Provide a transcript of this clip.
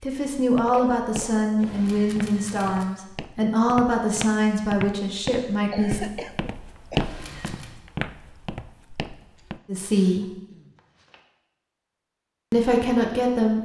Tiphys knew all about the sun and winds and stars, and all about the signs by which a ship might be the sea. And if I cannot get them,